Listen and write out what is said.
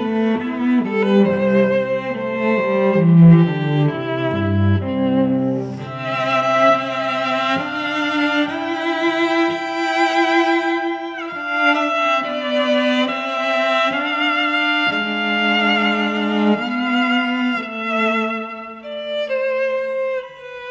(no speech)